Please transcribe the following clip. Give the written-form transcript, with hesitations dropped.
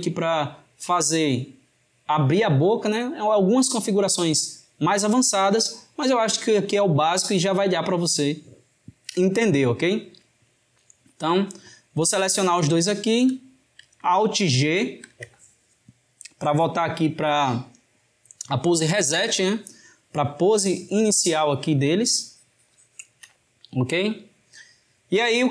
aqui para abrir a boca, né? Algumas configurações mais avançadas, mas eu acho que aqui é o básico e já vai dar para você entender, ok? Então, vou selecionar os dois aqui, Alt G, para voltar aqui para a pose reset, né? Para a pose inicial aqui deles, ok? E aí